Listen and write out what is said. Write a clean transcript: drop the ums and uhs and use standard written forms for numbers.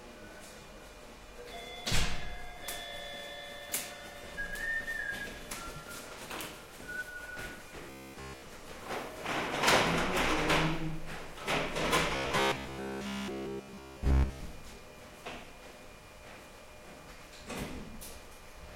(no speech)